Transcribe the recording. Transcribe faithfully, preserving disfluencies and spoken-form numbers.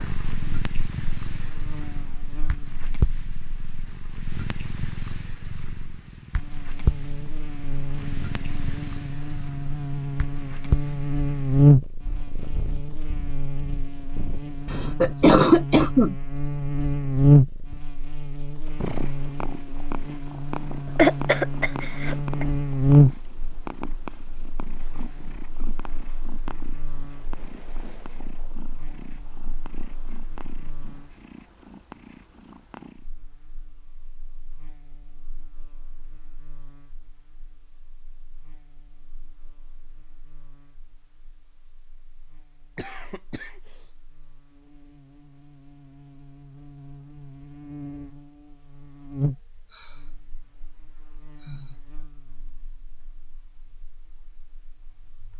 (no speech)